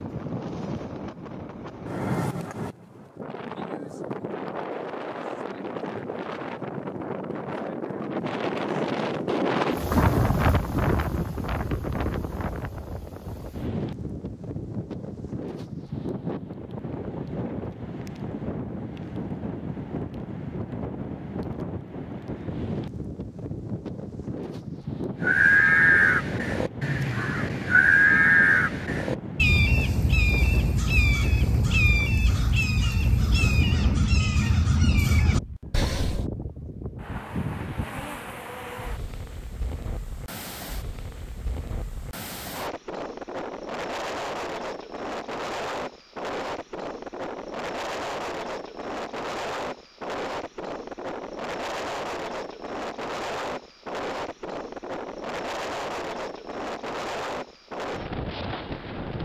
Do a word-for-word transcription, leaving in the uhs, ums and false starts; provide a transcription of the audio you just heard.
(no speech)